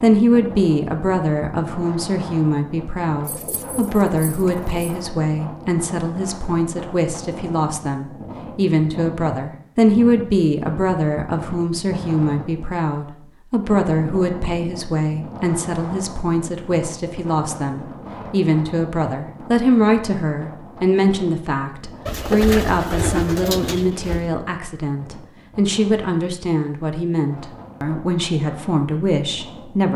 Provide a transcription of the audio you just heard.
Then he would be a brother of whom Sir Hugh might be proud, a brother who would pay his way and settle his points at whist if he lost them, even to a brother. Then he would be a brother of whom Sir Hugh might be proud, a brother who would pay his way and settle his points at whist if he lost them, even to a brother. Let him write to her and mention the fact, bring it up as some little immaterial accident, and she would understand what he meant. When she had formed a wish,